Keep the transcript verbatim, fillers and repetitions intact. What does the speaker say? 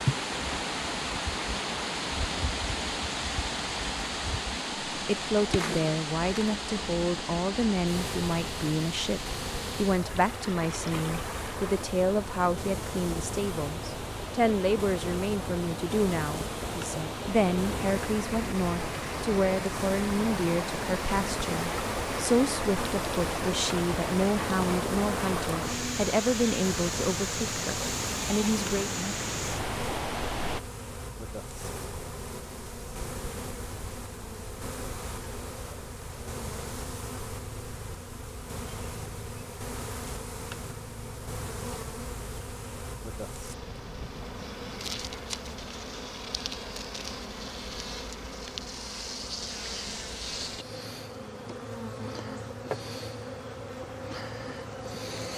It floated there, wide enough to hold all the men who might be in a ship. He went back to Mycenae with a tale of how he had cleaned the stables. Ten labors remain for me to do now, he said. Then Heracles went north to where the Coryneian deer took her pasture. So swift of foot was she that no hound nor hunter had ever been able to overtake her, and in his great What the? What the?